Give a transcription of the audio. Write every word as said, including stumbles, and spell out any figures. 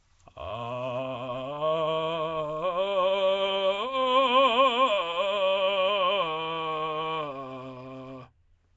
(no speech)